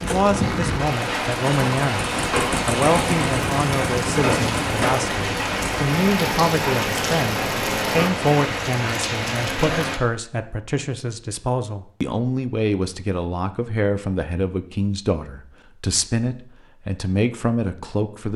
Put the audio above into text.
It was at this moment that Romanianus, a wealthy and honorable citizen of the Vassal, who knew the poverty of his friend, came forward generously and put his purse at Patricius's disposal. The only way was to get a lock of hair from the head of a king's daughter, to spin it, and to make from it a cloak for the